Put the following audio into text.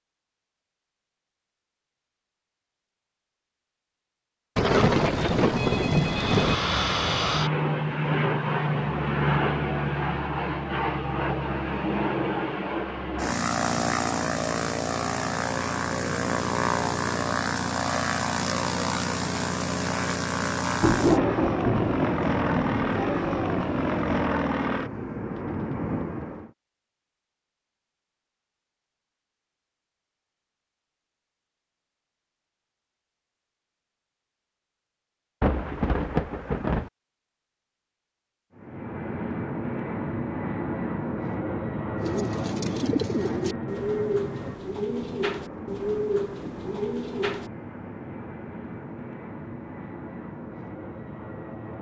(no speech)